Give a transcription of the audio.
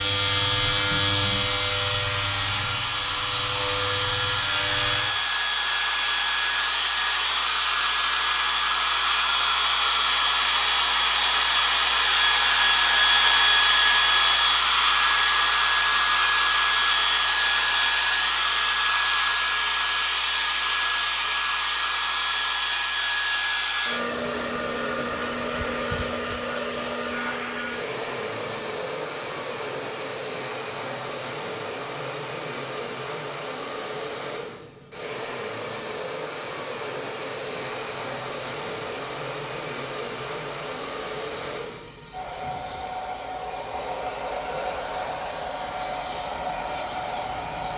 (no speech)